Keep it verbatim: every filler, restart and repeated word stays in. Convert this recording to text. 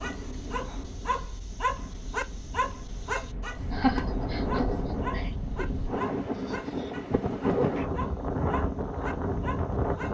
(no speech)